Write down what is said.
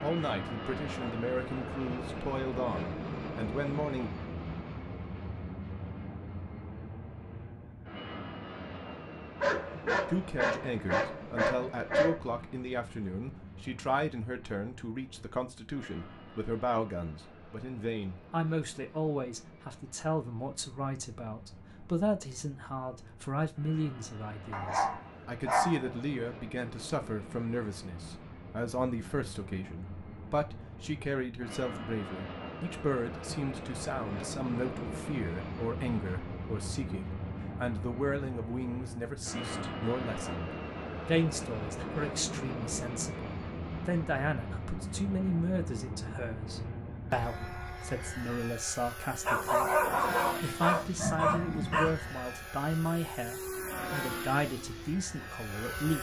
All night the British and American crews toiled on, and when morning two kedge anchored until at 2 o'clock in the afternoon she tried in her turn to reach the Constitution with her bow guns, but in vain. I mostly always have to tell them what to write about, but that isn't hard, for I've millions of ideas. I could see that Leah began to suffer from nervousness, as on the first occasion, but she carried herself bravely. Each bird seemed to sound some note of fear or anger or seeking, and the whirling of wings never ceased nor lessened. Game stories were extremely sensible. Then Diana puts too many murders into hers. Well, said Marilla sarcastically, if I'd decided it was worthwhile to dye my hair, I'd have dyed it a decent colour at least.